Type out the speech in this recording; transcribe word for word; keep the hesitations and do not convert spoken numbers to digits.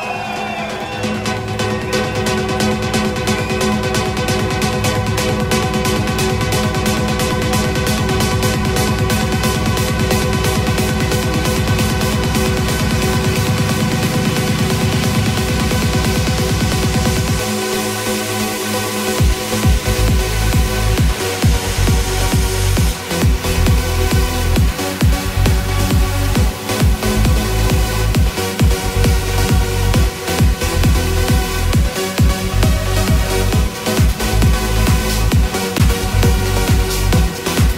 (no speech)